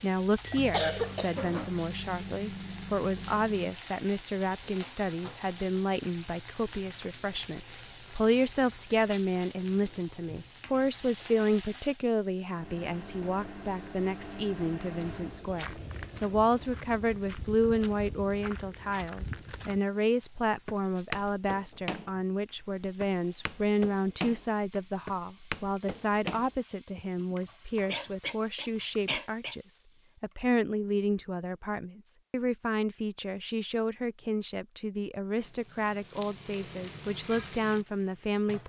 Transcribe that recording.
"Now look here," said Ventimore, sharply, for it was obvious that Mr. Rapkin's studies had been lightened by copious refreshment, "pull yourself together, man, and listen to me." Horace was feeling particularly happy as he walked back the next evening to Vincent Square. The walls were covered with blue and white Oriental tiles, and a raised platform of alabaster on which were divans ran round two sides of the hall, while the side opposite to him was pierced with horseshoe-shaped arches, apparently leading to other apartments. Every refined feature she showed her kinship to the aristocratic old faces which looked down from the family